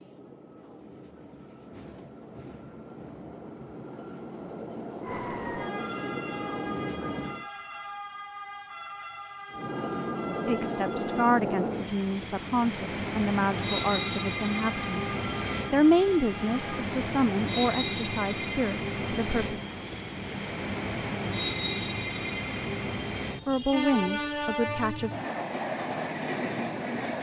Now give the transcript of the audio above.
Big steps to guard against the demons that haunt it and the magical arts of its inhabitants. Their main business is to summon or exorcise spirits for the purpose of favorable winds, a good catch of